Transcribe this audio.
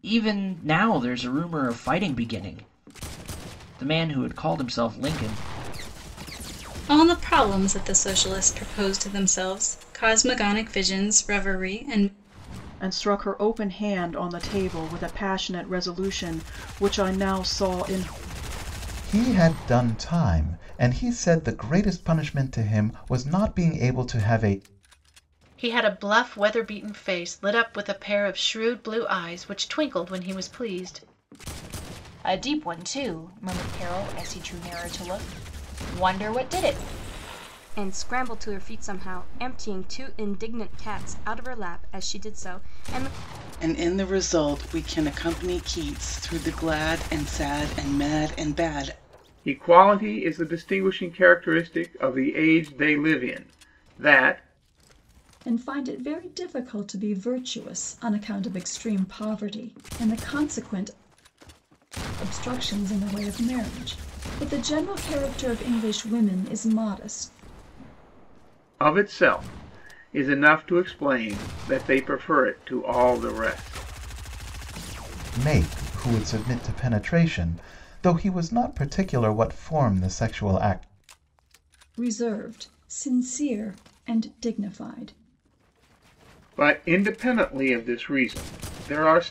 Even now there's a rumor of fighting beginning. The man who had called himself Lincoln. All the problems that the socialists proposed to themselves, cosmogonic visions, reverie, and struck her open hand on the table with a passionate resolution which I now saw in... He had done time, and he said the greatest punishment to him was not being able to have a... He had a bluff, weather-beaten face lit up with a pair of shrewd blue eyes which twinkled when he was pleased. A deep one, too, murmured Carol as he drew nearer to look. Wonder what did it? And scrambled to her feet somehow, emptying 2 indignant cats out of her lap as she did so, and in the result we can accompany Keats through the glad and sad and mad and bad. Equality is the distinguishing characteristic of the age they live in. That, and find it very difficult to be virtuous on account of extreme poverty and the consequent obstructions in the way of marriage. But the general character of English women is modest. Of itself is enough to explain that they prefer it to all the rest. Mate, who would submit to penetration, though he was not particular what form the sexual act. Reserved, sincere, and dignified. But independently of this reason, there are